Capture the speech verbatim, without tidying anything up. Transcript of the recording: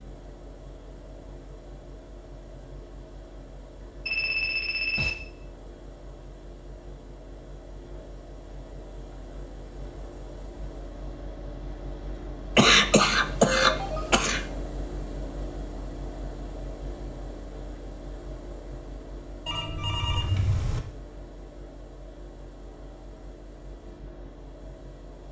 (no speech)